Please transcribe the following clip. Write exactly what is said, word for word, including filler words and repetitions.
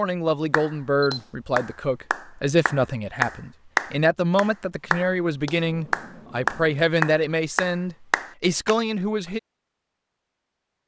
"Morning, lovely golden bird," replied the cook, as if nothing had happened. And at the moment that the canary was beginning, "I pray heaven that it may send," a scullion who was hit